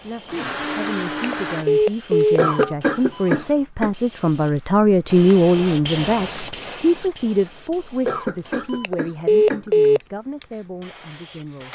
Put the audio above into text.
Lafayette having received a guarantee from General Jackson for a safe passage from Barataria to New Orleans and back, he proceeded forthwith to the city where he had an interview with Governor Claiborne and the general.